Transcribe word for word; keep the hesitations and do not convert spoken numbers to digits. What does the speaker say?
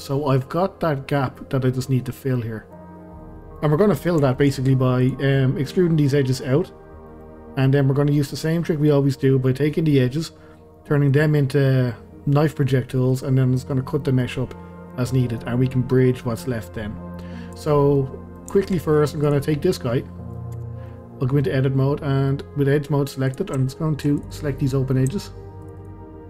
So I've got that gap that I just need to fill here. And we're going to fill that basically by um, extruding these edges out. And then we're going to use the same trick we always do by taking the edges, turning them into knife projectiles, and then it's going to cut the mesh up as needed. And we can bridge what's left then. So quickly first, I'm going to take this guy. I'll go into edit mode, and with edge mode selected, I'm just going to select these open edges.